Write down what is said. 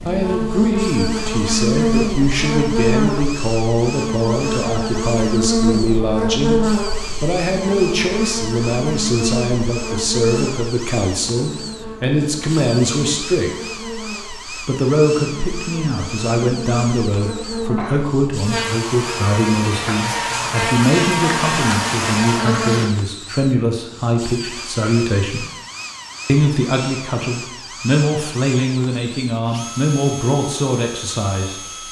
I am grieved, he said, that you should again be called upon to occupy this gloomy lodging, but I have no choice in the matter, since I am but the servant of the council, and its commands were strict. But the rogue had picked me out as I went down the road from Oakwood on Oakwood, riding on the street, as he made me the compliments of the new country in this tremulous, high-pitched salutation. King of the ugly cudgel, no more flailing with an aching arm, no more broadsword exercise.